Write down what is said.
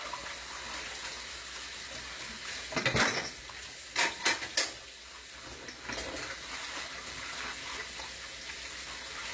(no speech)